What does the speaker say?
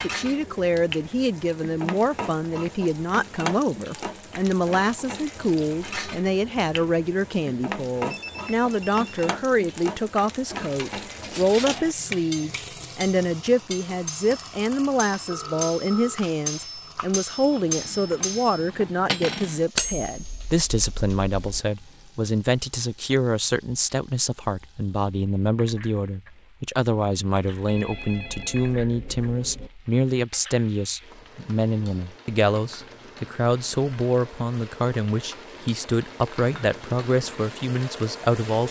She declared that he had given them more fun than if he had not come over, and the molasses had cooled, and they had had a regular candy pull. Now the doctor hurriedly took off his coat, rolled up his sleeves, and in a jiffy had Zip and the molasses ball in his hands and was holding it so that the water could not get to Zip's head. This discipline, my double said, was invented to secure a certain stoutness of heart and body in the members of the order, which otherwise might have lain open to too many timorous, merely abstemious men and women. The gallows. The crowd so bore upon the cart in which he stood upright that progress for a few minutes was out of all